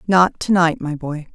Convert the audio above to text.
Not tonight, my boy.